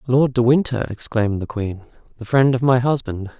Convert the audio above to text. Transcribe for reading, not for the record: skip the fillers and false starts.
"Lord de Winter!" exclaimed the queen. "The friend of my husband?"